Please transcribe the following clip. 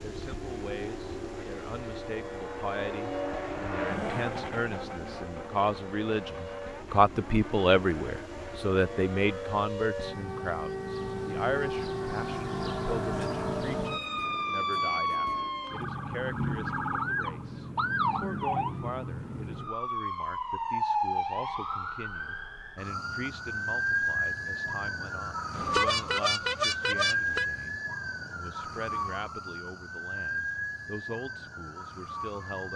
Their simple ways, their unmistakable piety, and their intense earnestness in the cause of religion caught the people everywhere, so that they made converts in crowds. The Irish passion for pilgrimage and preaching never died out. It is a characteristic of the race. Before going farther, it is well to remark that these schools also continued and increased and multiplied as time went on. When at last Christianity came and was spreading rapidly over the land, those old schools were still held